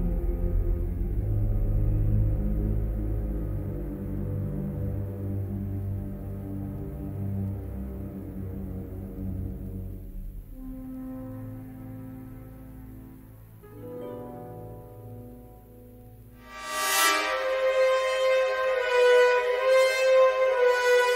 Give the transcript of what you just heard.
(no speech)